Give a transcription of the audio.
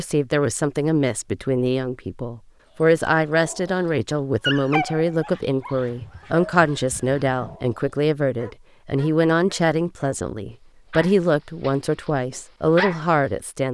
perceived there was something amiss between the young people, for his eye rested on Rachel with a momentary look of inquiry, unconscious no doubt, and quickly averted, and he went on chatting pleasantly. But he looked, once or twice, a little hard at Stanley.